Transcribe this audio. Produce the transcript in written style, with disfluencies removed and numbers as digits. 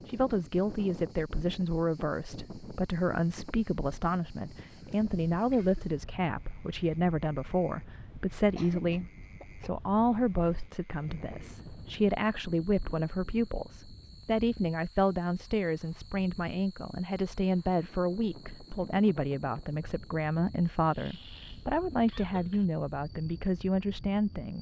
She felt as guilty as if their positions were reversed, but to her unspeakable astonishment, Anthony not only lifted his cap, which he had never done before, but said easily, so all her boasts had come to this. She had actually whipped one of her pupils. "That evening I fell downstairs and sprained my ankle, and had to stay in bed for a week. I told anybody about them except Grandma and Father. But I would like to have you know about them because you understand things.